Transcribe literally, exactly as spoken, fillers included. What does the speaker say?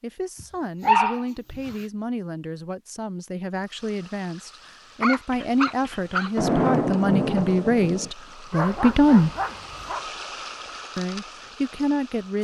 if his son is willing to pay these moneylenders what sums they have actually advanced, and if by any effort on his part the money can be raised, let it be done. You cannot get rid